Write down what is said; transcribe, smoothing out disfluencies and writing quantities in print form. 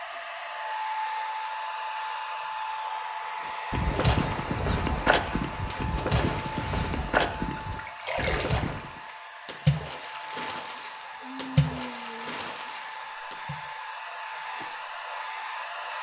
(no speech)